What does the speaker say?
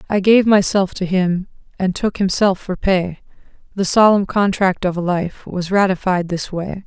I gave myself to him, and took himself for pay. The solemn contract of a life was ratified this way.